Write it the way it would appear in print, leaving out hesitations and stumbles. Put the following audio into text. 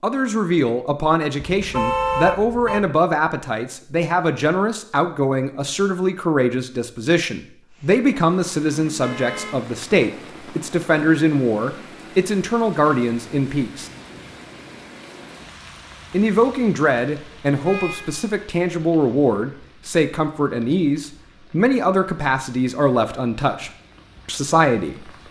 Others reveal, upon education, that over and above appetites, they have a generous, outgoing, assertively courageous disposition. They become the citizen subjects of the state, its defenders in war, its internal guardians in peace. In evoking dread and hope of specific tangible reward, say comfort and ease, many other capacities are left untouched. Society.